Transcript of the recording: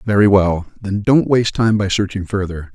Very well, then don't waste time by searching further.